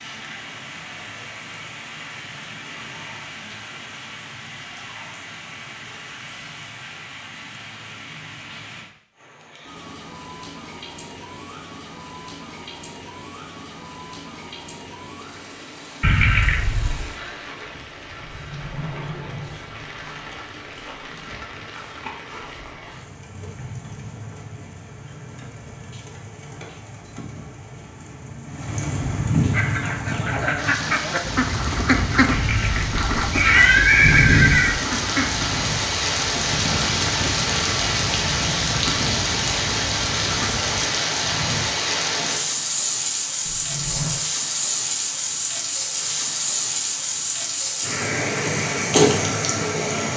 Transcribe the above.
(no speech)